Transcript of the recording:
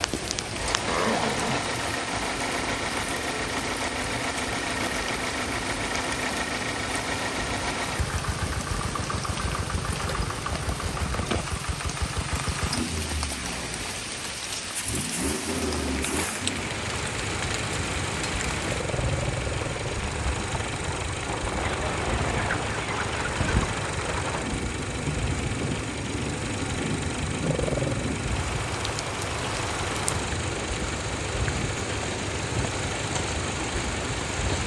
(no speech)